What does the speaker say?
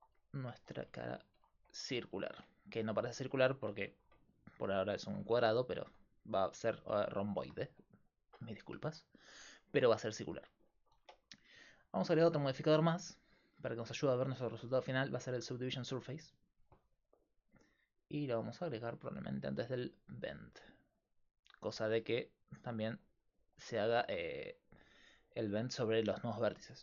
nuestra cara circular. Que no parece circular porque por ahora es un cuadrado, pero va a ser romboide. Mis disculpas. Pero va a ser circular. Vamos a agregar otro modificador más para que nos ayude a ver nuestro resultado final. Va a ser el Subdivision Surface. Y lo vamos a agregar probablemente antes del Bend. Cosa de que también se haga el Bend sobre los nuevos vértices.